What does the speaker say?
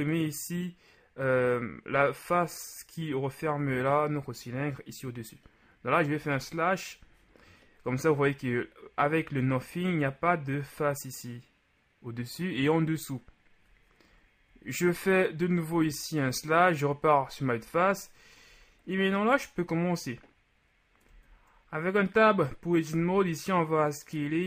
Je mets ici la face qui referme là notre cylindre ici au-dessus. Donc là, je vais faire un slash. Comme ça, vous voyez qu'avec le nothing, il n'y a pas de face ici au-dessus et en dessous. Je fais de nouveau ici un slash. Je repars sur ma face. Et maintenant là, je peux commencer. Avec un tab pour Edit Mode, ici on va scaler.